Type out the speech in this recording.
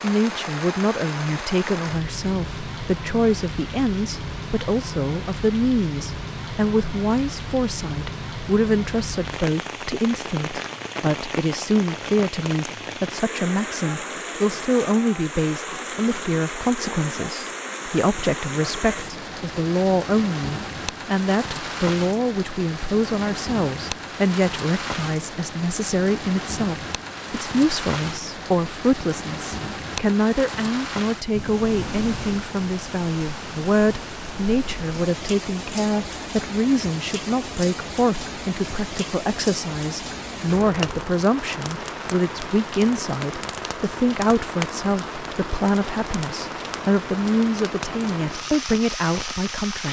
Nature would not only have taken on herself the choice of the ends, but also of the means, and with wise foresight would have entrusted both to instinct. But it is soon clear to me that such a maxim will still only be based on the fear of consequences. The object of respect is the law only, and that the law which we impose on ourselves and yet recognize as necessary in itself. Its usefulness or fruitlessness can neither add nor take away anything from this value. In a word, nature would have taken care that reason should not break forth into practical exercise, nor have the presumption, with its weak insight, to think out for itself the plan of happiness, and of the means of attaining it, or bring it out by contract.